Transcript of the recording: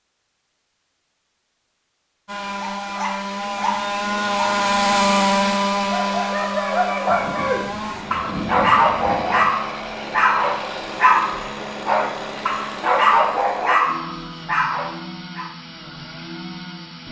(no speech)